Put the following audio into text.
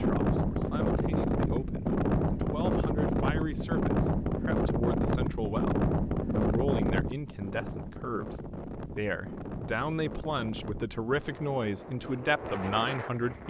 troughs were simultaneously opened, and 1,200 fiery serpents crept toward the central well, rolling their incandescent curves. There, down they plunged with a terrific noise into a depth of 900 feet.